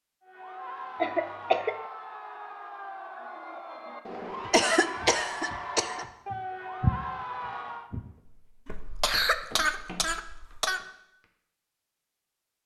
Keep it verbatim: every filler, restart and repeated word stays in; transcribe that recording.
(no speech)